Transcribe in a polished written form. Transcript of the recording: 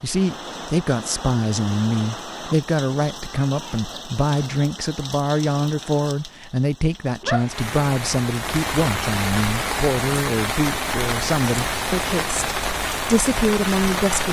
You see, they've got spies on me. They've got a right to come up and buy drinks at the bar yonder for'ard, and they take that chance to bribe somebody to keep watch on me, Porter or Duke or somebody. They kissed, disappeared among the dusky